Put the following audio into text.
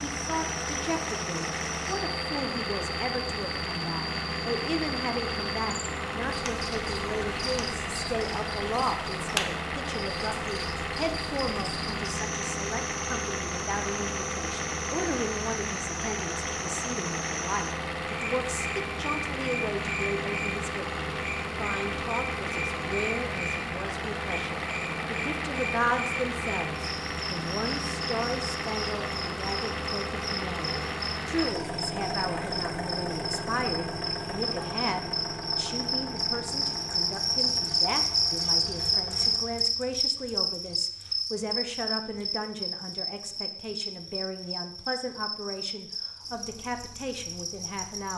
He thought dejectedly what a fool he was ever to have come back, or even having come back, not to have taken greater pains to stay up aloft instead of pitching abruptly head foremost into such a select company without an invitation. Ordering one of his attendants to precede him with a light, the dwarf skipped jauntily away to gloat over his victim. Fine talk was as rare as it was refreshing, the gift of the gods themselves, the one starry spangle and the ragged cloak of humanity. Truly, his half-hour had not really expired, and if it had, should be the person to conduct him to death? Dear my dear friends who glanced graciously over this, was ever shut up in a dungeon under expectation of bearing the unpleasant operation of decapitation within half an hour.